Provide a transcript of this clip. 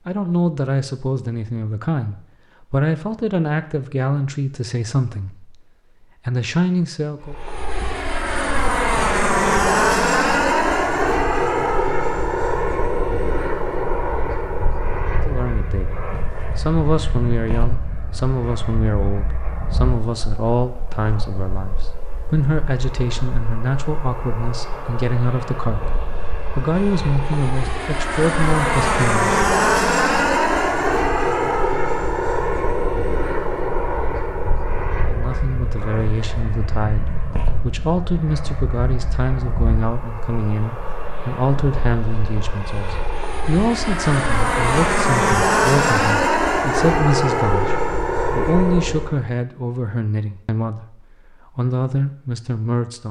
I don't know that I supposed anything of the kind, but I felt it an act of gallantry to say something, and the shining circle... Some of us when we are young, some of us when we are old, some of us at all times of our lives. In her agitation and her natural awkwardness in getting out of the cart, Pagalia was making the most extraordinary gestures. Nothing but the variation of the tide, which altered Mr. Pagalia's times of going out and coming in, and altered Ham's engagements also. We all said something, and looked something, except Mrs. Gullish, who only shook her head over her knitting. My mother. On the other, Mr. Murdstone.